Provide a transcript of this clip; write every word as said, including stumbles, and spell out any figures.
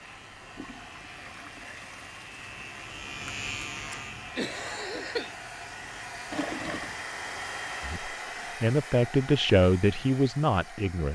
And the fact of the show that he was not ignorant.